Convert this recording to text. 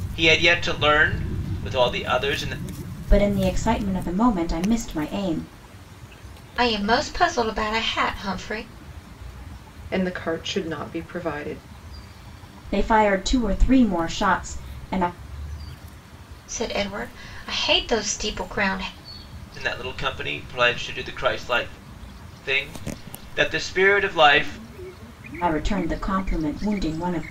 He had yet to learn, with all the others But in the excitement of the moment, I missed my aim. I am most puzzled about a hat, Humphrey. And the cart should not be provided. They fired 2 or 3 more shots, and said Edward, I hate those steeple-crowned And that little company pledged to do the Christ-like thing, that the spirit of life I returned the compliment, wounding one of